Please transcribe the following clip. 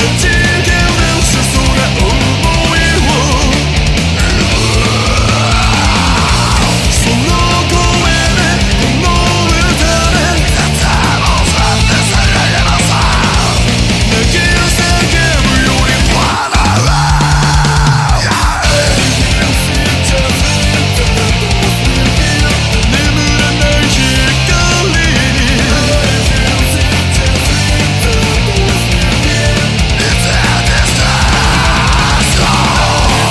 (no speech)